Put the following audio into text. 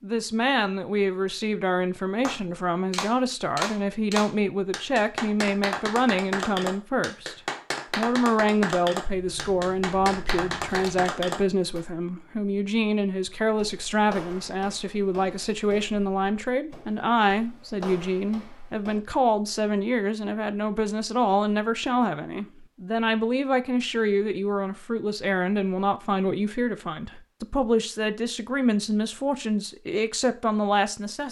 This man that we have received our information from has got to start, and if he don't meet with a check, he may make the running and come in first. Mortimer rang the bell to pay the score, and Bob appeared to transact that business with him, whom Eugene, in his careless extravagance, asked if he would like a situation in the lime trade. "And I," said Eugene, "have been called 7 years, and have had no business at all, and never shall have any." "Then I believe I can assure you that you are on a fruitless errand, and will not find what you fear to find. To publish their disagreements and misfortunes, except on the last necessity.